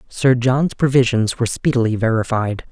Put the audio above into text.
Sir John's provisions were speedily verified.